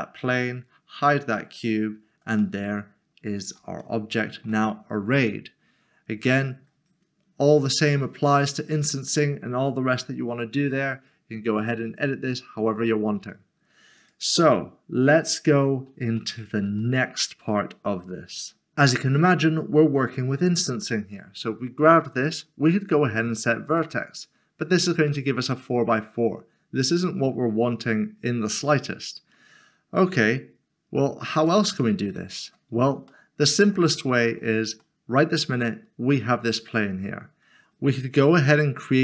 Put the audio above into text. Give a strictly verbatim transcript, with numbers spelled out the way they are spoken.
that plane, hide that cube, and there is our object now arrayed. Again, all the same applies to instancing and all the rest that you want to do there. You can go ahead and edit this however you're wanting. So let's go into the next part of this. As you can imagine, we're working with instancing here. So if we grabbed this, we could go ahead and set vertex, but this is going to give us a four by four. This isn't what we're wanting in the slightest. Okay, well, how else can we do this? Well, the simplest way is right this minute, we have this plane here. We could go ahead and create